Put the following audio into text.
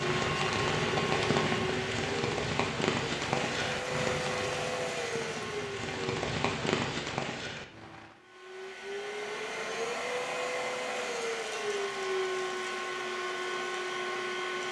(no speech)